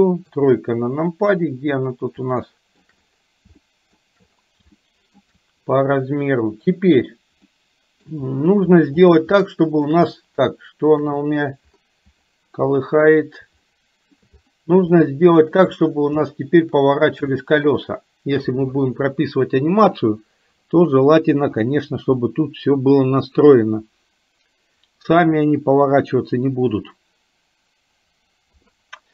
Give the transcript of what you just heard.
Тройка на нампаде. Где она тут у нас? По размеру. Теперь нужно сделать так, чтобы у нас... Так, что она у меня колыхает? Нужно сделать так, чтобы у нас теперь поворачивались колеса. Если мы будем прописывать анимацию, то желательно, конечно, чтобы тут все было настроено. Сами они поворачиваться не будут.